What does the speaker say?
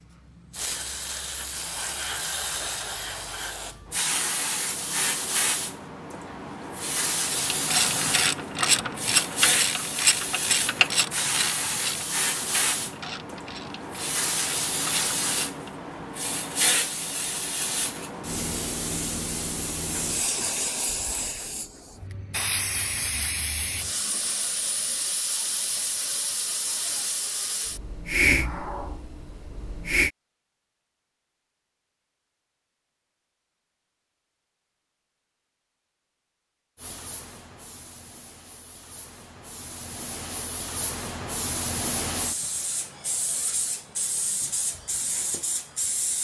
(no speech)